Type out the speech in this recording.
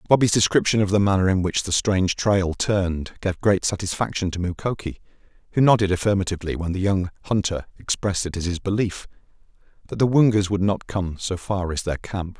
Bobby's description of the manner in which the strange trail turned gave great satisfaction to Mukoki, who nodded affirmatively when the young hunter expressed it as his belief that the Woongas would not come so far as their camp.